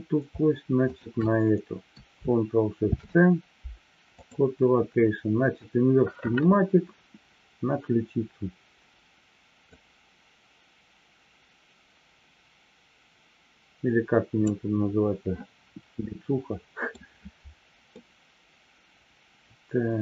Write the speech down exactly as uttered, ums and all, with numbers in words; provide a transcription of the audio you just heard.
эту кость, значит, на эту. контрол-шифт-C. Copy location. Значит, инверс кинематик на ключицу. Или как у него там называется? Бицуха. Так.